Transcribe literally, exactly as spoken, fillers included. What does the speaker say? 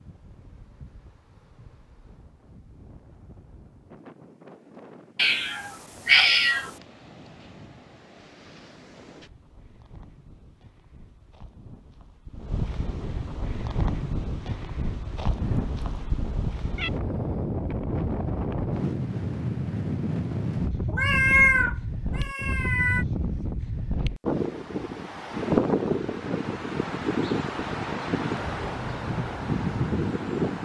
(no speech)